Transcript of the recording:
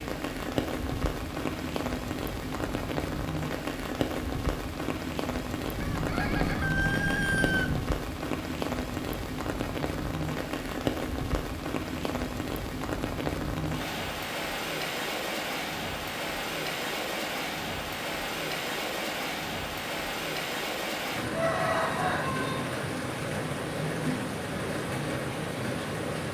(no speech)